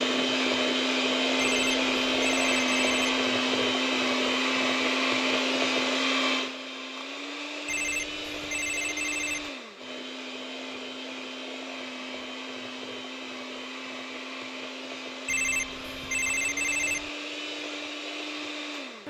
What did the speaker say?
(no speech)